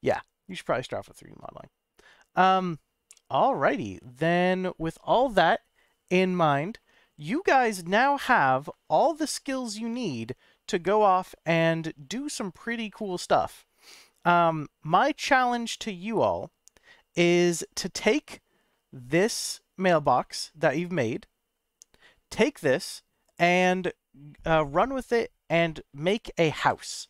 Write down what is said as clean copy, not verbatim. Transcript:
Yeah, you should probably start off with 3D modeling. Alrighty, then with all that in mind, you guys now have all the skills you need to go off and do some pretty cool stuff. My challenge to you all is to take this mailbox that you've made, take this and run with it and make a house.